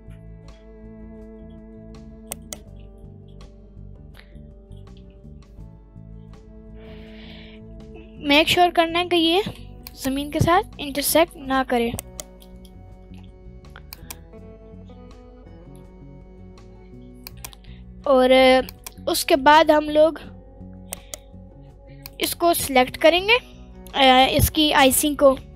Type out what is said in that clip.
Make sure करना है कि ये ज़मीन के साथ इंटरसेक्ट ना करे। और उसके बाद हम लोग इसको सिलेक्ट करेंगे, इसकी आइसिंग को